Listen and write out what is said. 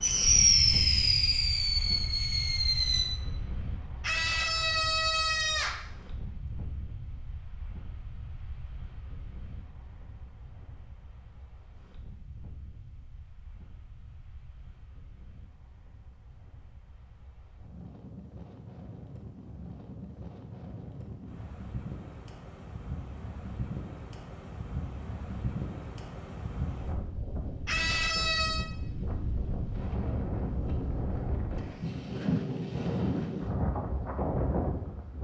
(no speech)